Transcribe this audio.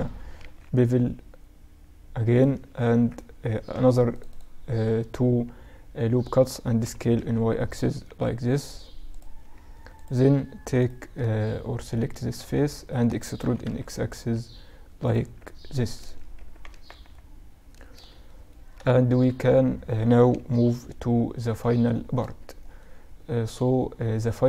bevel again, and another 2 loop cuts and scale in y-axis like this. Then take or select this face and extrude in x-axis like this. And we can now move to the final part. The